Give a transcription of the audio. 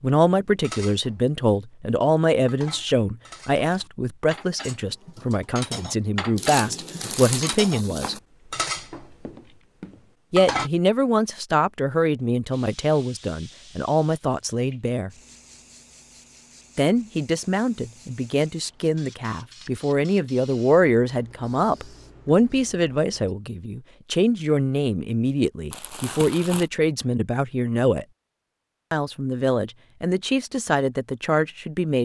When all my particulars had been told and all my evidence shown, I asked with breathless interest, for my confidence in him grew fast, what his opinion was. Yet he never once stopped or hurried me until my tale was done and all my thoughts laid bare. Then he dismounted and began to skin the calf before any of the other warriors had come up. One piece of advice I will give you: change your name immediately, before even the tradesmen about here know it. Miles from the village, and the chiefs decided that the charge should be made